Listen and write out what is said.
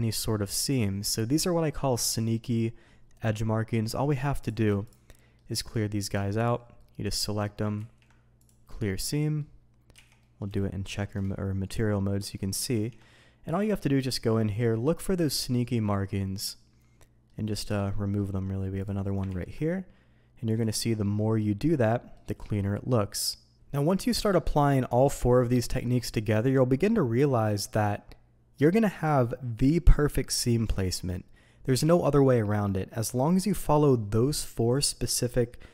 any sort of seams. So these are what I call sneaky edge markings. All we have to do is clear these guys out. You just select them, clear seam. We'll do it in checker or material mode so you can see. And all you have to do is just go in here, look for those sneaky markings, and just remove them really. We have another one right here. And you're going to see the more you do that, the cleaner it looks. Now once you start applying all 4 of these techniques together, you'll begin to realize that you're going to have the perfect seam placement. There's no other way around it. As long as you follow those 4 specific